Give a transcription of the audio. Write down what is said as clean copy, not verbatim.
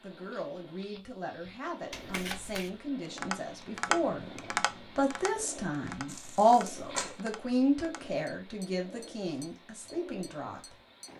The girl agreed to let her have it on the same conditions as before. But this time, also, the queen took care to give the king a sleeping draught.